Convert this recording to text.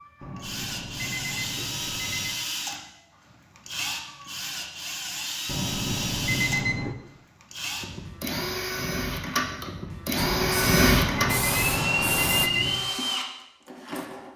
(no speech)